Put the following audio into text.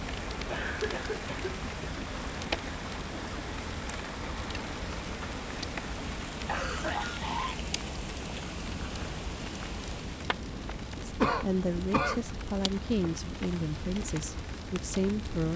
And the richest palanquins of Indian princes would sail through